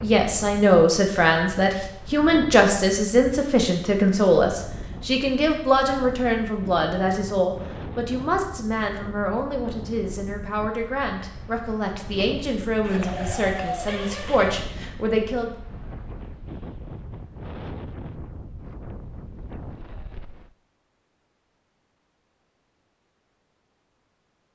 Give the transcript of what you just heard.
Yes, I know, said Franz, that human justice is insufficient to console us. She can give blood in return for blood, that is all. But you must demand from her only what it is in her power to grant. Recollect the ancient Romans of the circus and the scorch, where they killed.